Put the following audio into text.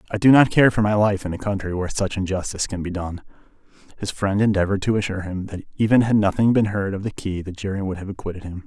I do not care for my life in a country where such injustice can be done." His friend endeavored to assure him that even had nothing been heard of the key, the jury would have acquitted him.